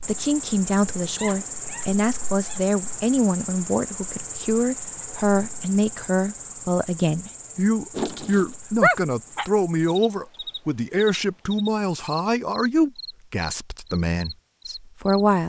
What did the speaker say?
The king came down to the shore and asked was there anyone on board who could cure her and make her well again. You're not gonna throw me over with the airship 2 miles high, are you? Gasped the man. For a while,